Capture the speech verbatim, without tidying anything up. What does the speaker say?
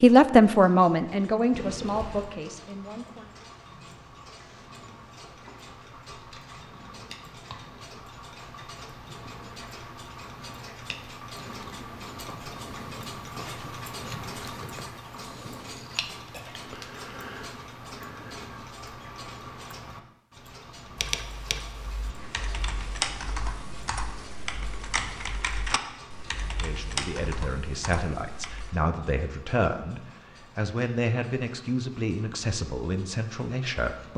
He left them for a moment, and going to a small bookcase in one corner. The editor and his satellites, now that they had returned, as when they had been excusably inaccessible in Central Asia.